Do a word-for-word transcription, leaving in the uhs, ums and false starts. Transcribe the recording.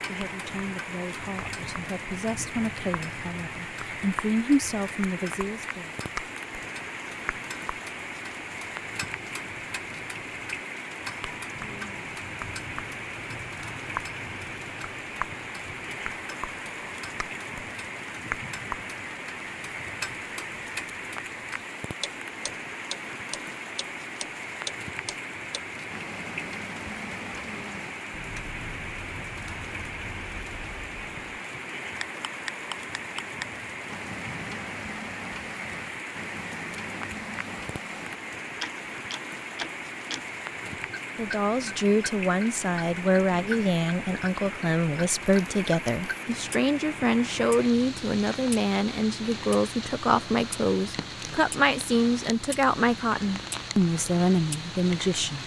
He had returned with very hot, which he had possessed from a caliph, however, and freeing himself from the vizier's grip. The dolls drew to one side where Raggedy Ann and Uncle Clem whispered together. "The stranger friend showed me to another man and to the girls who took off my clothes, cut my seams, and took out my cotton." And was their enemy, the magician.